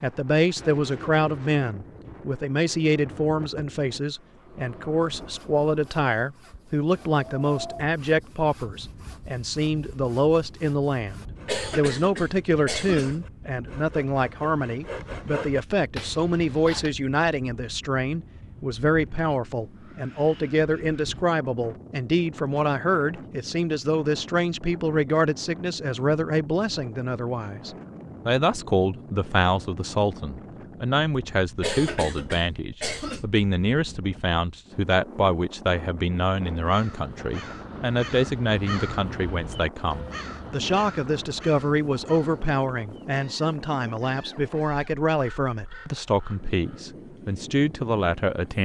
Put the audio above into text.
At the base there was a crowd of men, with emaciated forms and faces, and coarse, squalid attire, who looked like the most abject paupers, and seemed the lowest in the land. There was no particular tune, and nothing like harmony, but the effect of so many voices uniting in this strain was very powerful and altogether indescribable. Indeed, from what I heard, it seemed as though this strange people regarded sickness as rather a blessing than otherwise. They are thus called the Fowls of the Sultan, a name which has the twofold advantage of being the nearest to be found to that by which they have been known in their own country, and of designating the country whence they come. The shock of this discovery was overpowering, and some time elapsed before I could rally from it. The stock and peas, when stewed till the latter are tender,